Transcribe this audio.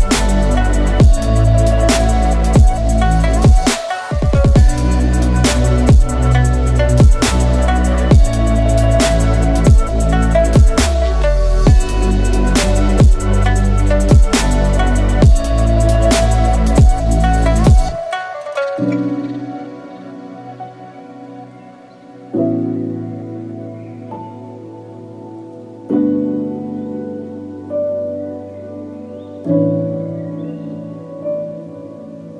(no speech)